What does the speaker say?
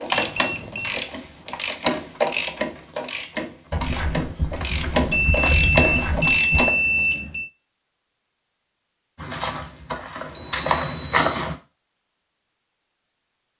(no speech)